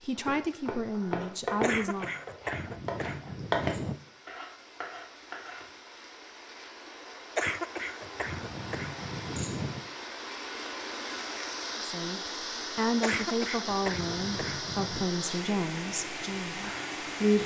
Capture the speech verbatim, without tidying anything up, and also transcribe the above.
He tried to keep her image out of his mind. And as the faithful follower of Plain Mister Jones, Jane, we